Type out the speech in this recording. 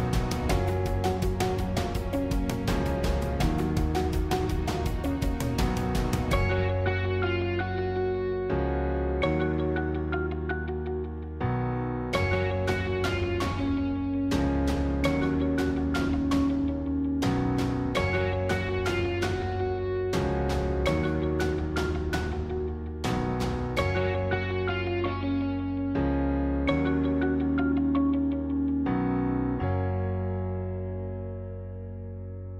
(no speech)